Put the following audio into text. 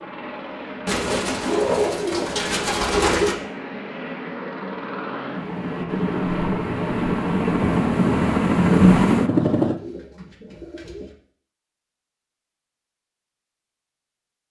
(no speech)